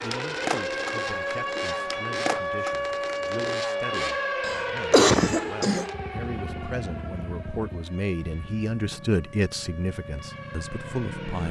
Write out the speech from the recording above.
The young troops had been kept in splendid condition, drilling steadily, and well. Harry was present when the report was made, and he understood its significance. But full of